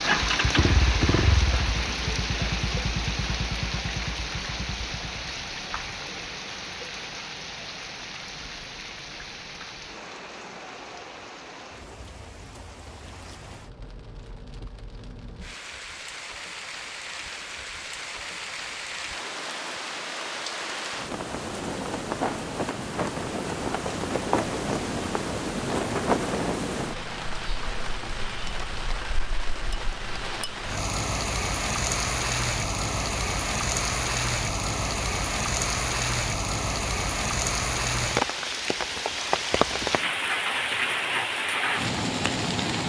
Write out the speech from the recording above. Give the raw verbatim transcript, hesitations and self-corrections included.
(no speech)